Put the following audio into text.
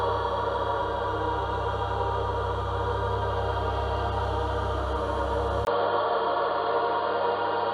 (no speech)